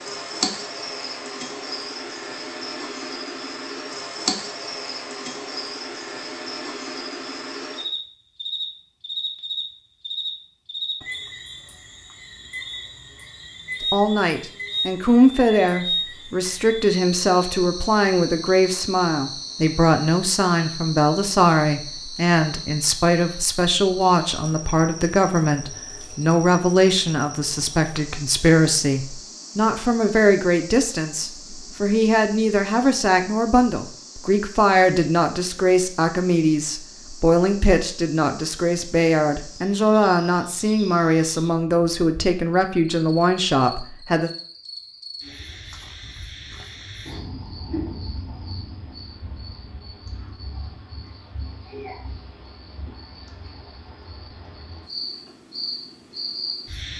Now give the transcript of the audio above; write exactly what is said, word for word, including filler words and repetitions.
all night, and Combeferre restricted himself to replying with a grave smile. They brought no sign from Baldassare, and, in spite of special watch on the part of the government, no revelation of the suspected conspiracy. Not from a very great distance, for he had neither haversack nor bundle. Greek fire did not disgrace Archimedes, boiling pitch did not disgrace Bayard, and Enjolras, not seeing Marius among those who had taken refuge in the wine shop, had the